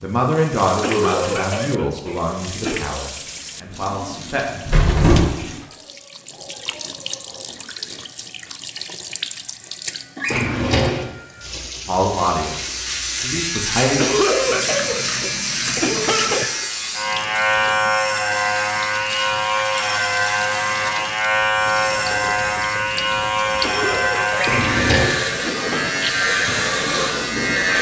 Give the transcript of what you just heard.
The mother and daughter were mounted on mules belonging to the palace, and followed Safed. All audience. This was highly...